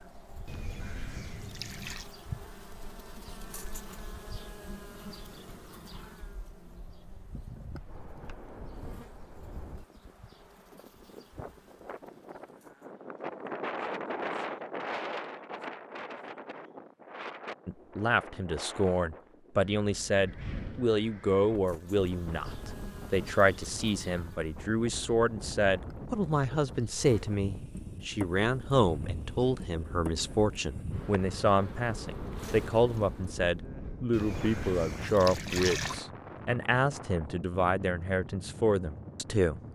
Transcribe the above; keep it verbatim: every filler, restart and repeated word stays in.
Laughed him to scorn, but he only said, "Will you go or will you not?" They tried to seize him, but he drew his sword and said, "What will my husband say to me?" She ran home and told him her misfortune. When they saw him passing, they called him up and said, "Little people have sharp wits," and asked him to divide their inheritance for them, too.